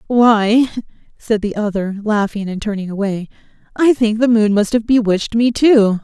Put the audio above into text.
"Why," said the other, laughing and turning away, "I think the moon must have bewitched me too.